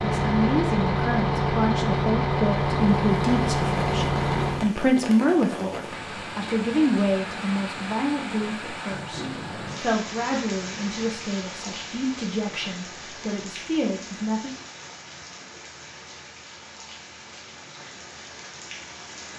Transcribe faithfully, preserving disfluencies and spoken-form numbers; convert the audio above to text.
Amazing occurrence plunged the whole court into a deep suppression, and Prince Mirliflor, after giving way to the most violent grief at first, fell gradually into a state of such deep dejection that it was feared his method